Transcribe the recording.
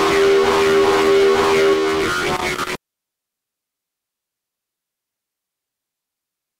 (no speech)